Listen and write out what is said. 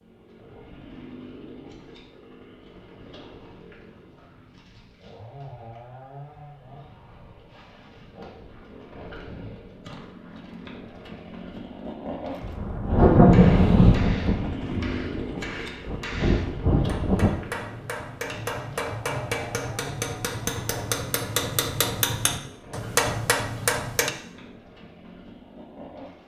(no speech)